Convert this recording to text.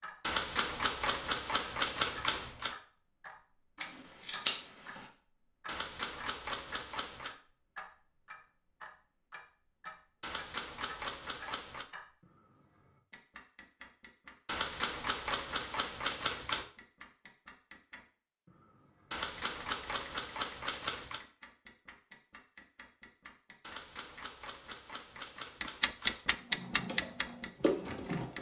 (no speech)